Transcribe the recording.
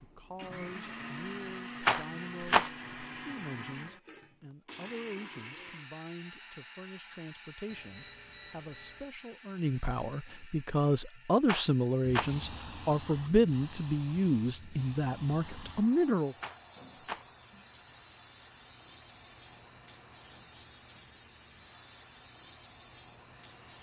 Cars, mirrors, dynamos, steam engines, and other agents combined to furnish transportation have a special earning power because other similar agents are forbidden to be used in that market. A mineral